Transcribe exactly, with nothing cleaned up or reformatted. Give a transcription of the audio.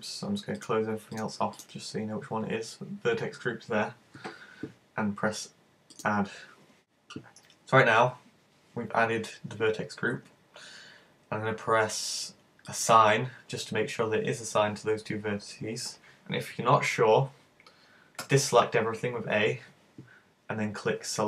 So I'm just going to close everything else off just so you know which one it is. Vertex group's there, and press add. So right now we've added the vertex group. I'm going to press assign just to make sure that it is assigned to those two vertices. And if you're not sure, deselect everything with A and then click select.